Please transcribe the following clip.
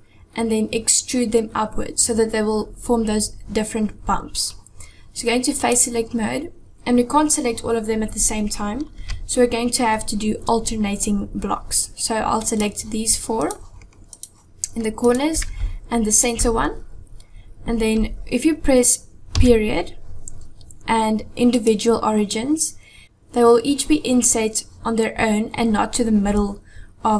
and then extrude them upwards so that they will form those different bumps. So we're going to face select mode, and we can't select all of them at the same time, so we're going to have to do alternating blocks. So I'll select these 4 in the corners and the center one, and then if you press period and individual origins, they will each be inset on their own and not to the middle of